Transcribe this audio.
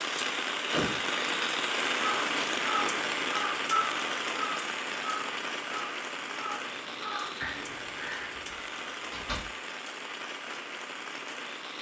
(no speech)